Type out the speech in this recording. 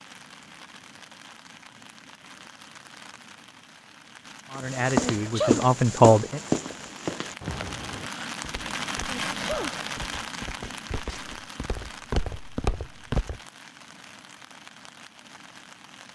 Modern attitude, which is often called